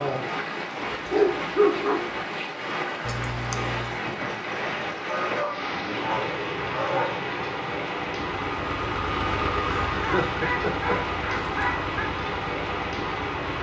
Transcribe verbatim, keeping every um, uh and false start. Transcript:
(no speech)